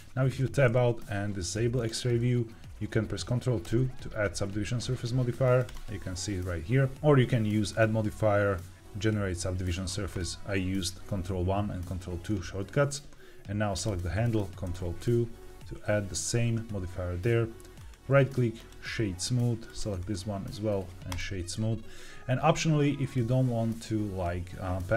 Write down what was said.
Now if you tab out and disable X-ray view, you can press Ctrl 2 to add subdivision surface modifier. You can see it right here. Or you can use add modifier, generate subdivision surface. I used Ctrl 1 and Ctrl 2 shortcuts. And now select the handle, Ctrl 2 to add the same modifier there. Right click, shade smooth, select this one as well and shade smooth. And optionally, if you don't want to